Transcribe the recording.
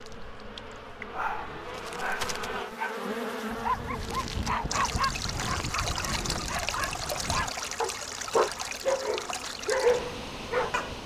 (no speech)